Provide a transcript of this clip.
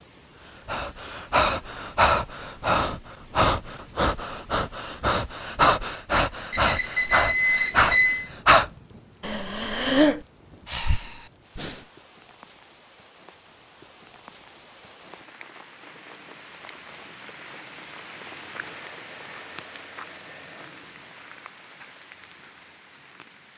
(no speech)